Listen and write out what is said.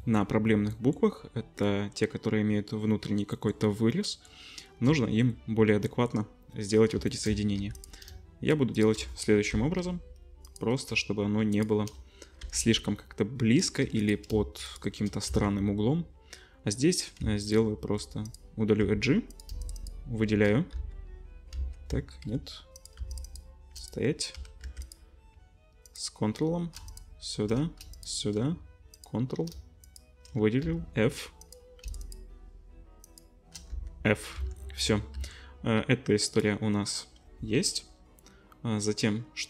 на проблемных буквах, это те, которые имеют внутренний какой-то вырез, нужно им более адекватно сделать вот эти соединения. Я буду делать следующим образом, просто чтобы оно не было слишком как-то близко или под каким-то странным углом. А здесь сделаю просто, удалю эджи, выделяю. Так, нет. Стоять. С контролом. Сюда, сюда. Ctrl. Выделил. F. F. Все. Эта история у нас есть. Затем,